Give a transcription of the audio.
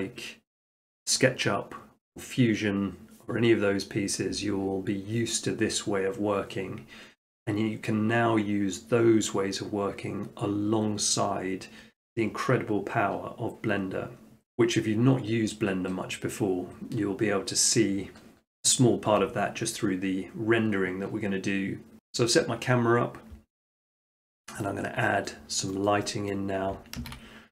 like SketchUp or Fusion or any of those pieces, you'll be used to this way of working, and you can now use those ways of working alongside the incredible power of Blender, which if you've not used Blender much before, you'll be able to see a small part of that just through the rendering that we're going to do. So I've set my camera up, and I'm going to add some lighting in now.